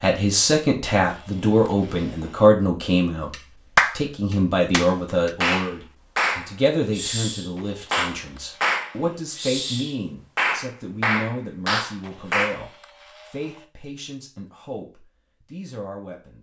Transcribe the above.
At his second tap, the door opened and the cardinal came out, taking him by the arm without a word, and together they turned to the lift entrance. What does faith mean, except that we know that mercy will prevail? Faith, patience, and hope, these are our weapons.